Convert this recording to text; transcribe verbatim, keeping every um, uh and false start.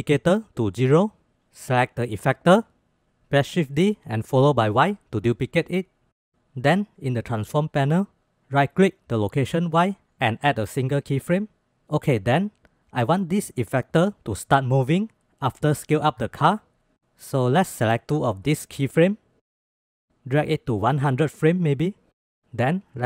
indicator to zero, select the effector, press Shift D and followed by Y to duplicate it. Then in the transform panel, right click the location Y and add a single keyframe. Okay, then I want this effector to start moving after scale up the car. So let's select two of this keyframe, drag it to one hundred frame maybe. Then